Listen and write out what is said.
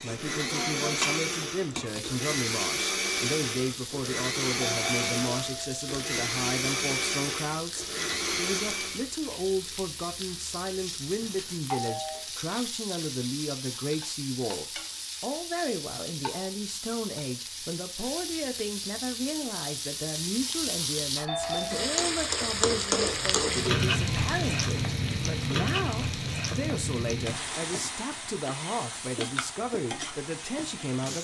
My people took me one summer to Grimshire and Drumley Marsh. In those days before the auto would have made the marsh accessible to the Hyde and Folkestone crowds, it was a little old, forgotten, silent, wind-bitten village crouching under the lee of the great sea wall. All very well in the early Stone Age, when the poor dear things never realized that their mutual endearments meant all the troubles and responsibilities of parentage. But now, a day or so later, I was stabbed to the heart by the discovery that the tension came out of